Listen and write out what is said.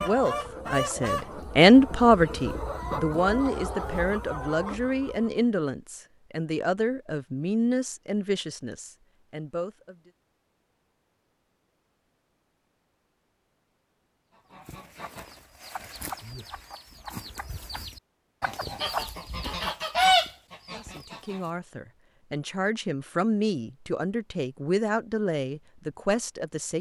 Wealth, I said, and poverty. The one is the parent of luxury and indolence, and the other of meanness and viciousness, and both of... to King Arthur, and charge him from me to undertake without delay the quest of the sacred